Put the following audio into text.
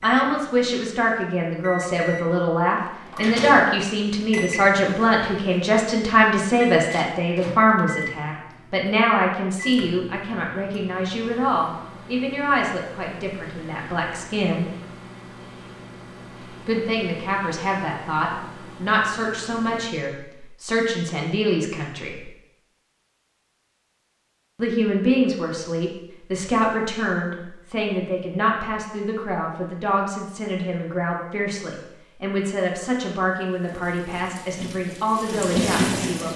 "I almost wish it was dark again," the girl said with a little laugh. "In the dark, you seem to me the Sergeant Blunt who came just in time to save us that day the farm was attacked. But now I can see you, I cannot recognize you at all. Even your eyes look quite different in that black skin." Good thing the Kaffirs have that thought. Not search so much here. Search in Sandili's country. The human beings were asleep. The scout returned, saying that they could not pass through the crowd, for the dogs had scented him and growled fiercely, and would set up such a barking when the party passed as to bring all the village out to see what